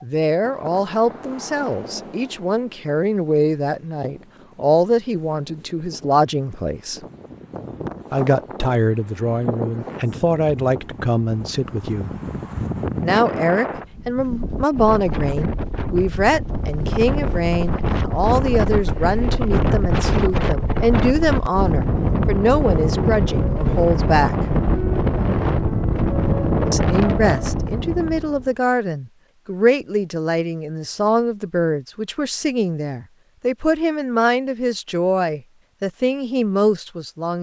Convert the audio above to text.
There, all helped themselves, each one carrying away that night all that he wanted to his lodging place. I got tired of the drawing room and thought I'd like to come and sit with you. Now Eric and Mabanagrain, Weavret and King of Rain, and all the others run to meet them and salute them, and do them honor, for no one is grudging or holds back. They rest into the middle of the garden, greatly delighting in the song of the birds which were singing there. They put him in mind of his joy, the thing he most was longing